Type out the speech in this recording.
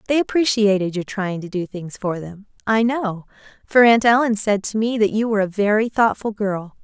They appreciated your trying to do things for them. I know, for Aunt Ellen said to me that you were a very thoughtful girl.